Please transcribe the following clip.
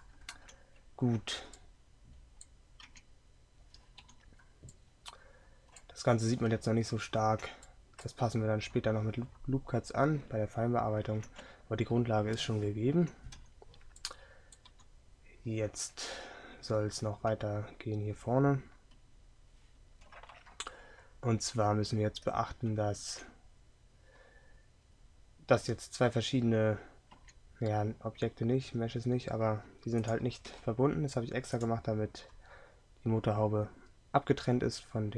Gut. Das Ganze sieht man jetzt noch nicht so stark. Das passen wir dann später noch mit Loopcuts an, bei der Feinbearbeitung. Aber die Grundlage ist schon gegeben. Jetzt soll es noch weitergehen hier vorne. Und zwar müssen wir jetzt beachten, dass das jetzt zwei verschiedene Objekte nicht, Meshes nicht, aber die sind halt nicht verbunden. Das habe ich extra gemacht, damit die Motorhaube abgetrennt ist von